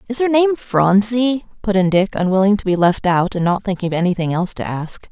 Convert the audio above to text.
Is her name Phronsie? Put in Dick, unwilling to be left out and not thinking of anything else to ask.